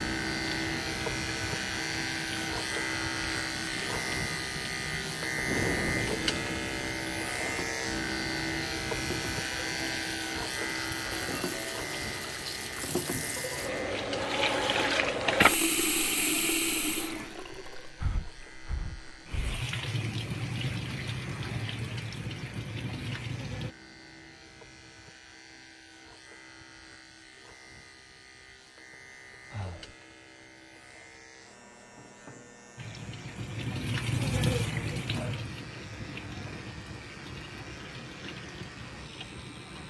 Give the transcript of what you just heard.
(no speech)